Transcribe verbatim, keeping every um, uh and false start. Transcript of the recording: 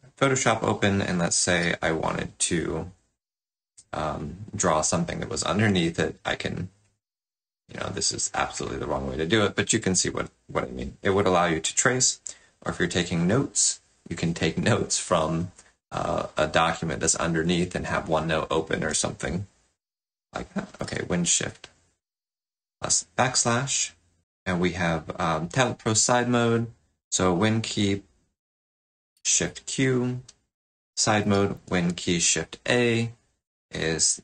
Photoshop open, and let's say I wanted to um, draw something that was underneath it. I can, you know, this is absolutely the wrong way to do it, but you can see what, what I mean. It would allow you to trace, or if you're taking notes, you can take notes from uh, a document that's underneath and have OneNote open or something like that. Okay, Win Shift plus backslash, and we have um, Tablet Pro side mode. So Win key, Shift Q, side mode, Win key, Shift A is